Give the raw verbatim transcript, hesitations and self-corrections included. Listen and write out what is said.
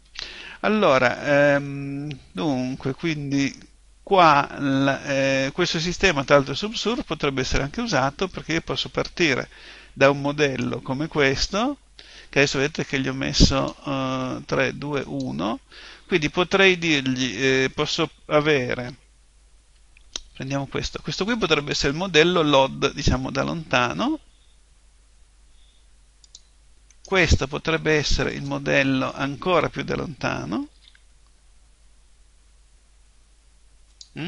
Allora, ehm, dunque, quindi qua la- eh, questo sistema tra l'altro Subsur potrebbe essere anche usato perché io posso partire da un modello come questo, che adesso vedete che gli ho messo eh, tre, due, uno, quindi potrei dirgli, eh, posso avere, prendiamo questo, questo qui potrebbe essere il modello L O D, diciamo da lontano, questo potrebbe essere il modello ancora più da lontano,